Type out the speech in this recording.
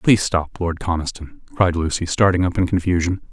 "Please stop, Lord Coniston," cried Lucy, starting up in confusion.